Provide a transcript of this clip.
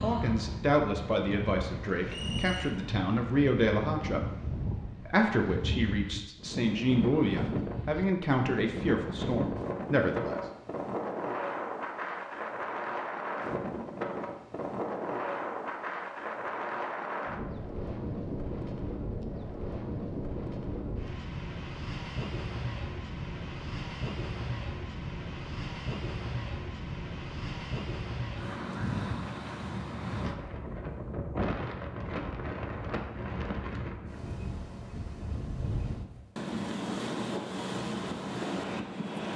Hawkins, doubtless by the advice of Drake, captured the town of Rio de la Hacha, after which he reached Saint-Jean-d'Oulin, having encountered a fearful storm. Nevertheless,